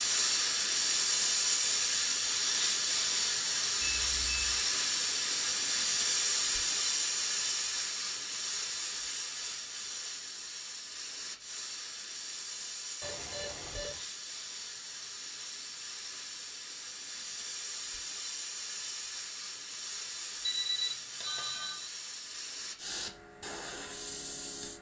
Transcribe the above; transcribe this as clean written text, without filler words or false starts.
(no speech)